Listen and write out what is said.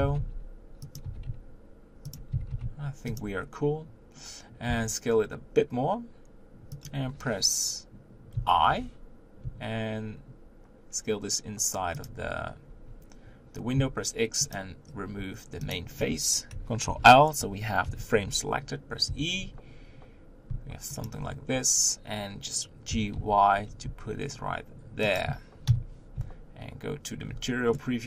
I think we are cool. And scale it a bit more. And press I. And scale this inside of the window. Press X and remove the main face. Control L, so we have the frame selected. Press E. We have something like this. And just GY to put this right there. And go to the material preview.